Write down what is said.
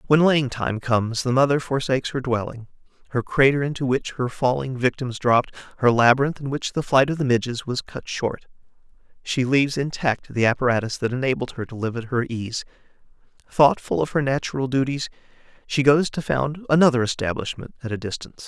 When laying time comes, the mother forsakes her dwelling, her crater into which her falling victims dropped, her labyrinth in which the flight of the midges was cut short. She leaves intact the apparatus that enabled her to live at her ease. Thoughtful of her natural duties, she goes to found another establishment at a distance.